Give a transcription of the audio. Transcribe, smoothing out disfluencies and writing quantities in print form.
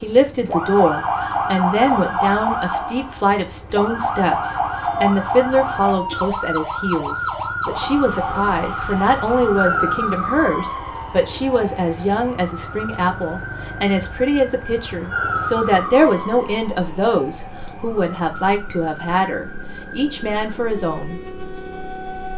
He lifted the door, and then went down a steep flight of stone steps, and the fiddler followed close at his heels. But she was surprised, for not only was the kingdom hers, but she was as young as a spring apple, and as pretty as a picture, so that there was no end of those who would have liked to have had her, each man for his own.